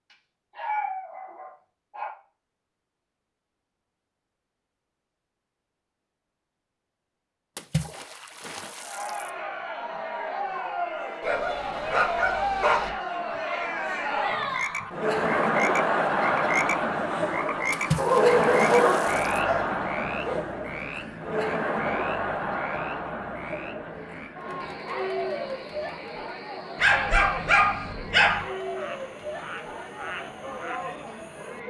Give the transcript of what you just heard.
(no speech)